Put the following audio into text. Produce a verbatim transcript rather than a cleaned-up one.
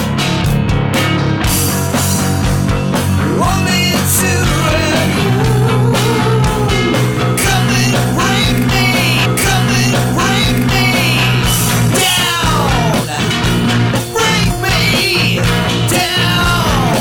(no speech)